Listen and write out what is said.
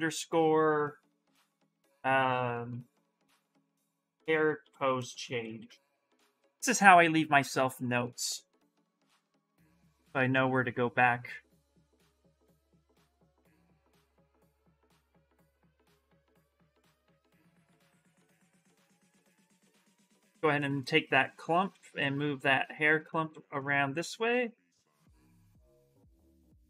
hair pose change. This is how I leave myself notes. So I know where to go back. Go ahead and take that clump and move that hair clump around this way.